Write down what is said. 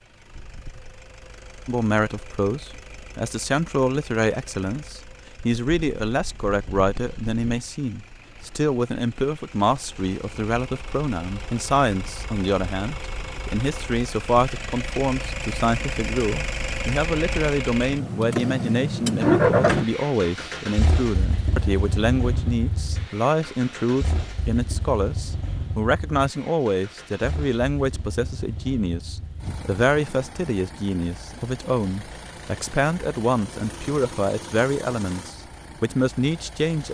More merit of prose. As the central literary excellence, he is really a less correct writer than he may seem, still with an imperfect mastery of the relative pronoun. In science, on the other hand, in history so far as it conforms to scientific rule, we have a literary domain where the imagination may be thought to be always an intruder. But here which language needs lies in truth in its scholars, who recognizing always that every language possesses a genius, a very fastidious genius of its own, expand at once and purify its very elements, which must needs change